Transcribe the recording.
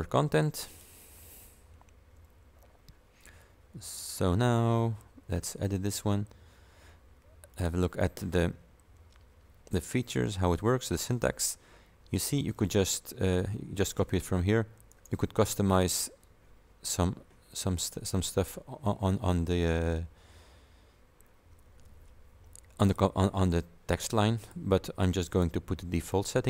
content. So now let's edit this one. Have a look at the features, how it works, the syntax. You see, you could just copy it from here. You could customize some stuff on the text line, but I'm just going to put the default setting.